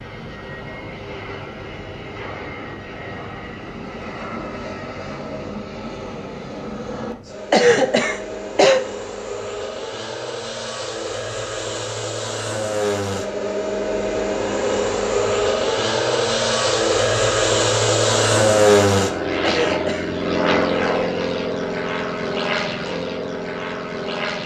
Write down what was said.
(no speech)